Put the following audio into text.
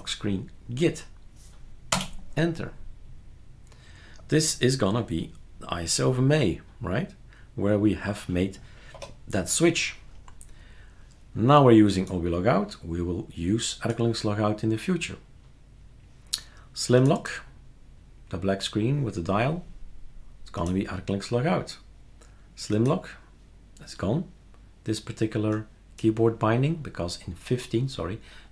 screen git, enter. This is gonna be the ISO of May, right? Where we have made that switch. Now we're using OBLogout. We will use ArcoLinux Logout in the future. Slimlock, the black screen with the dial, it's gonna be ArcoLinux Logout. Slimlock, that's gone. This particular keyboard binding, because in